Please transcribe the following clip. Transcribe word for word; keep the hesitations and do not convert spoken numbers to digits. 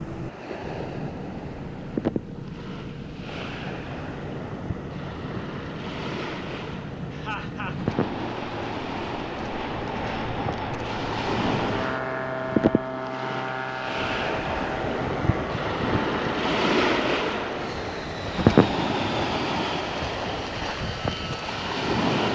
(no speech)